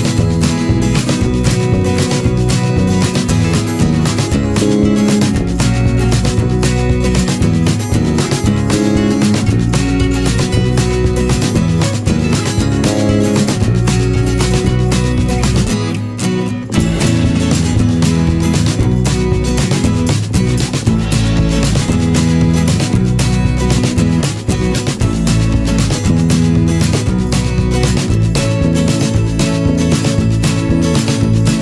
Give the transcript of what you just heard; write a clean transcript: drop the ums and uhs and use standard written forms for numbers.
(no speech)